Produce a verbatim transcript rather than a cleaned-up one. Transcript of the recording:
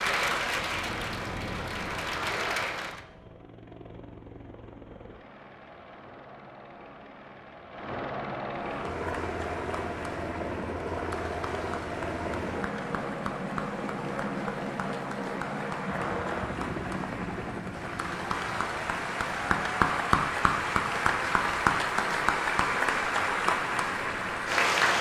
(no speech)